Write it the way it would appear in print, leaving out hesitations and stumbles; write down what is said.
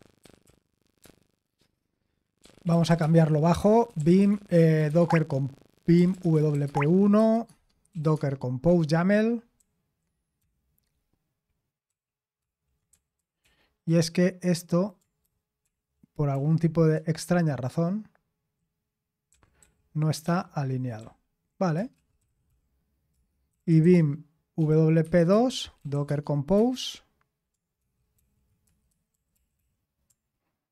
Vamos a cambiarlo bajo. Vim, Docker con Vim WP1, Docker Compose YAML. Y es que esto, por algún tipo de extraña razón, no está alineado. Vale. Y Vim WP2, Docker Compose.